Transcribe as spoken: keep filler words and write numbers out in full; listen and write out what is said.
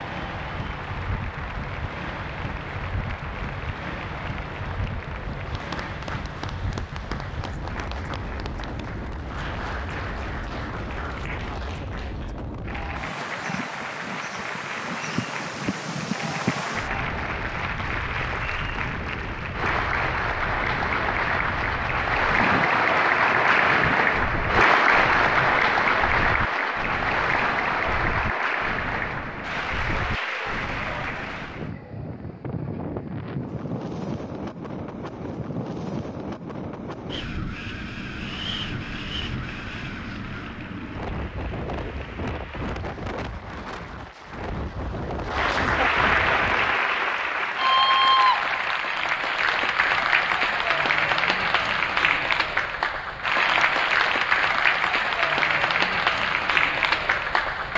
(no speech)